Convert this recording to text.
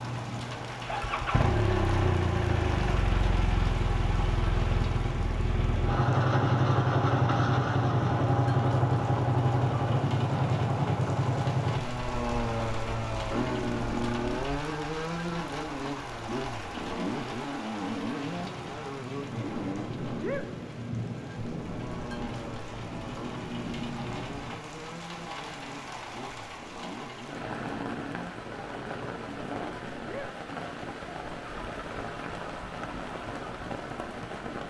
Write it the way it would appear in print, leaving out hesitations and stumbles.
(no speech)